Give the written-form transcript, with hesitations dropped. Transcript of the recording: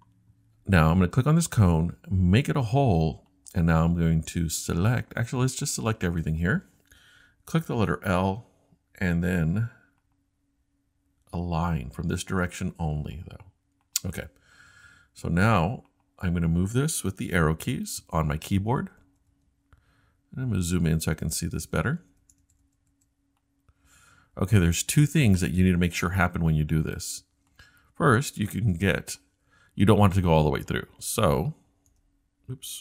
Now I'm going to click on this cone, make it a hole, and now I'm going to select, actually let's just select everything here. Click the letter L and then align from this direction only though. Okay, so now I'm going to move this with the arrow keys on my keyboard. I'm going to zoom in so I can see this better. Okay, there's two things that you need to make sure happen when you do this. First, you don't want it to go all the way through. So, oops,